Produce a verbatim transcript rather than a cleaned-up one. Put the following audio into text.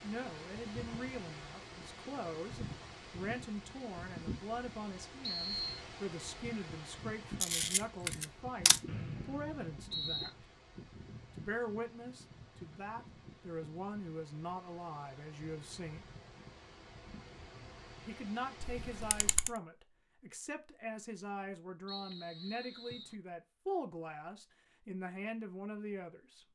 No, it had been real enough. His clothes, rent and torn, and the blood upon his hands, where the skin had been scraped from his knuckles in the fight, bore evidence to that. To bear witness to that, there is one who is not alive, as you have seen. He could not take his eyes from it, except as his eyes were drawn magnetically to that full glass in the hand of one of the others.